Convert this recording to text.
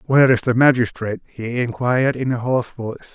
Where is the magistrate? He inquired in a hoarse voice.